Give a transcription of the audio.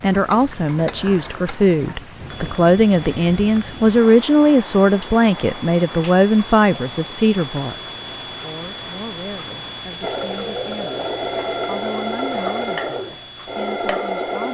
and are also much used for food. The clothing of the Indians was originally a sort of blanket made of the woven fibers of cedar bark, or more rarely, of the skins of animals, although among the northern tribes, skin coverings